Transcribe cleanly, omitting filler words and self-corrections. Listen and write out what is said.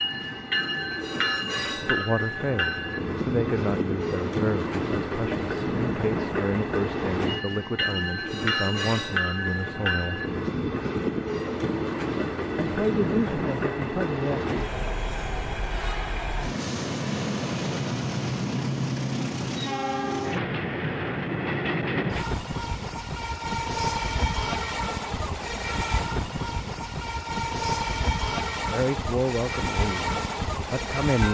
But water failed, so they could not use their reserves as precious in case during the first days the liquid element should be found wanting on lunar soil. How did you do something if you couldn't yet? Very cool, welcome in. Let's come in.